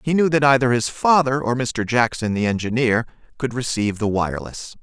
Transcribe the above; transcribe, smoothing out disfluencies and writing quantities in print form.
He knew that either his father or Mr. Jackson, the engineer, could receive the wireless.